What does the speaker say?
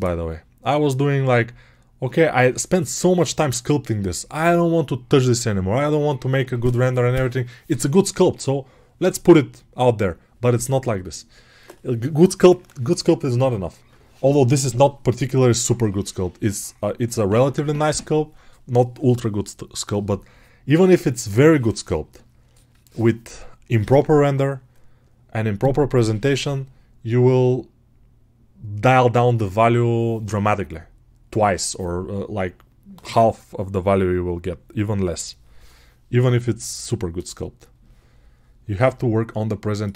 by the way. I was doing like, okay, I spent so much time sculpting this. I don't want to touch this anymore. I don't want to make a good render and everything. It's a good sculpt, so let's put it out there. But it's not like this. A good sculpt is not enough. Although this is not particularly super good sculpt. It's a relatively nice sculpt, not ultra good sculpt. But even if it's very good sculpt, with improper render and improper presentation, you will dial down the value dramatically. Twice, or like half of the value you will get, even less. Even if it's super good sculpt. You have to work on the presentation.